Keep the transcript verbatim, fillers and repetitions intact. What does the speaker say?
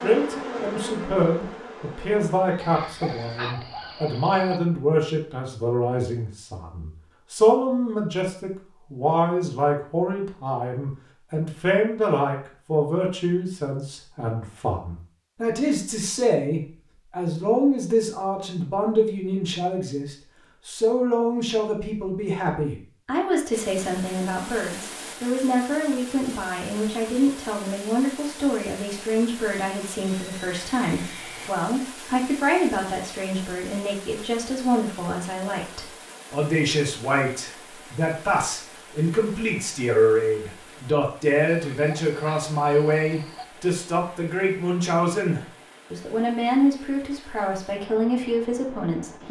Great and superb, appears thy caps of wine, admired and worshipped as the rising sun, solemn, majestic, wise like hoary time, and famed alike for virtue, sense, and fun. That is to say, as long as this arch and bond of union shall exist, so long shall the people be happy. I was to say something about birds. There was never a week went by in which I didn't tell them a wonderful story of a strange bird I had seen for the first time. Well, I could write about that strange bird and make it just as wonderful as I liked. Audacious wight, that thus, in complete steer array, doth dare to venture across my way, to stop the great Munchausen. That when a man has proved his prowess by killing a few of his opponents,